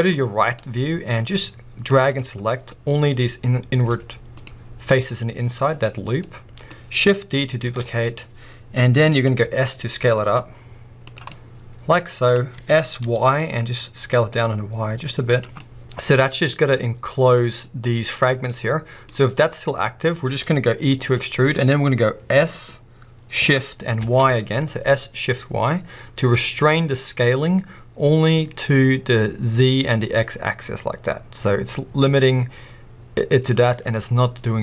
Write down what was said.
Go to your right view and just drag and select only these inward faces in the inside, that loop. Shift D to duplicate, and then you're going to go S to scale it up. Like so, S, Y, and just scale it down on the Y just a bit. So that's just going to enclose these fragments here. So if that's still active, we're just going to go E to extrude, and then we're going to go S, Shift, and Y again. So S, Shift, Y to restrain the scaling only to the Z and the X axis like that. So it's limiting it to that, and it's not doing